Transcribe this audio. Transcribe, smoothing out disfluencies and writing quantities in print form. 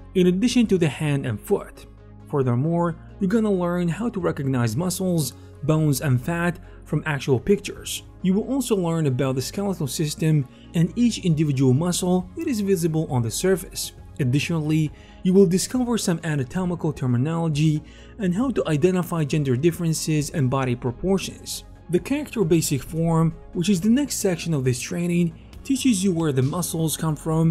in addition to the hand and foot. Furthermore, you're gonna learn how to recognize muscles, bones, and fat from actual pictures. You will also learn about the skeletal system and each individual muscle that is visible on the surface. Additionally, you will discover some anatomical terminology and how to identify gender differences and body proportions. The character basic form, which is the next section of this training, teaches you where the muscles come from